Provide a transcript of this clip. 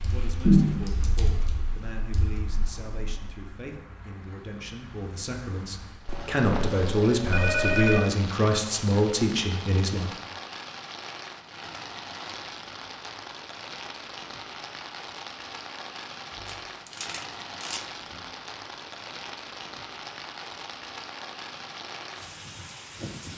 What is most important for the man who believes in salvation through faith in the redemption or the sacraments cannot devote all his powers to realizing Christ's moral teaching in his life.